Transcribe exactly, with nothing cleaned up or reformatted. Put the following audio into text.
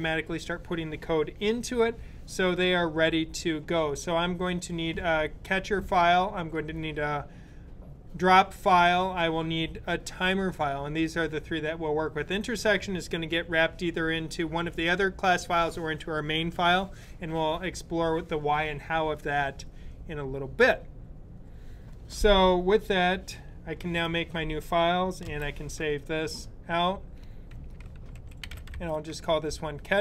automatically start putting the code into it so they are ready to go. So I'm going to need a catcher file, I'm going to need a drop file, I will need a timer file, and these are the three that we'll work with. Intersection is going to get wrapped either into one of the other class files or into our main file, and we'll explore the why and how of that in a little bit. So with that, I can now make my new files, and I can save this out. And I'll just call this one catch.